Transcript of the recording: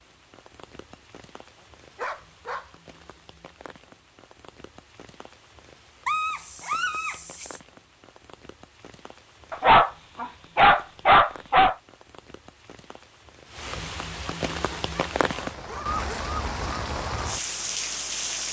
(no speech)